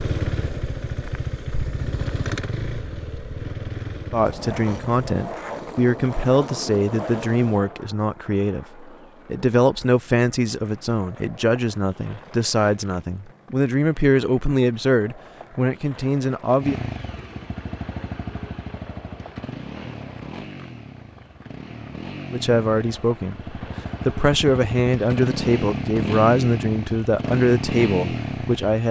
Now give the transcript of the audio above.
thoughts to dream content, we are compelled to say that the dream work is not creative. It develops no fancies of its own, it judges nothing, decides nothing. When the dream appears openly absurd, when it contains an obvious which I have already spoken. The pressure of a hand under the table gave rise in the dream to the under the table which I had